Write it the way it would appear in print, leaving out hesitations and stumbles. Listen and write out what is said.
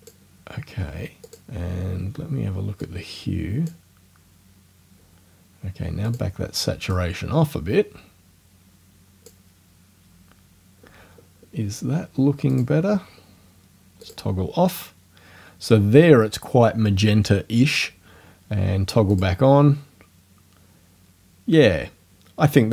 Okay, and let me have a look at the hue. Okay, now back that saturation off a bit. Is that looking better? Let's toggle off. So there it's quite magenta-ish, and toggle back on. Yeah, I think